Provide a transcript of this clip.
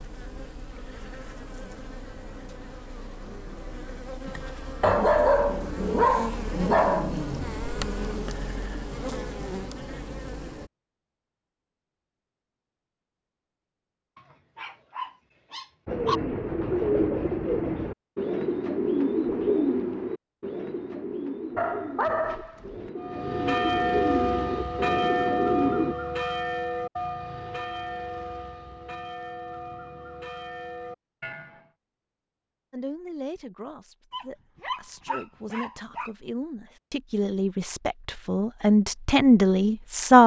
And only later grasped that a stroke was an attack of illness. Particularly respectful and tenderly sighed.